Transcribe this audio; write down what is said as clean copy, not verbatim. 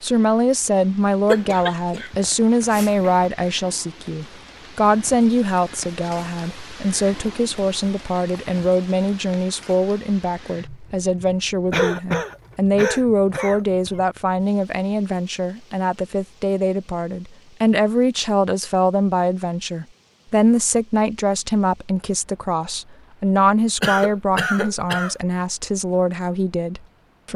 Sir Melias said, "My lord Galahad, as soon as I may ride I shall seek you." "God send you health," said Galahad, and so took his horse and departed, and rode many journeys forward and backward, as adventure would lead him. And they two rode 4 days without finding of any adventure, and at the 5th day they departed, and every each held as fell them by adventure. Then the sick knight dressed him up and kissed the cross. Anon his squire brought him his arms, and asked his lord how he did.